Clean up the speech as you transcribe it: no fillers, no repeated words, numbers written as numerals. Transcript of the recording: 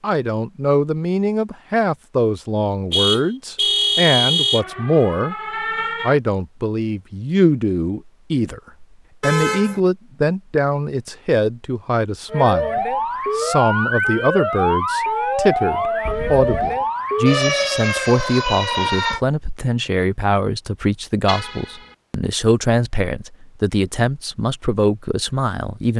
I don't know the meaning of half those long words. And what's more, I don't believe you do either." And the eaglet bent down its head to hide a smile. Some of the other birds tittered audibly. Jesus sends forth the apostles with plenipotentiary powers to preach the Gospels, and is so transparent that the attempts must provoke a smile even